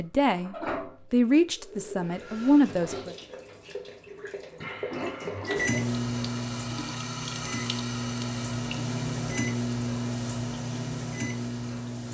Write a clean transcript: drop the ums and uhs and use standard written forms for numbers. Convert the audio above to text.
Midday, they reached the summit of one of those cliffs.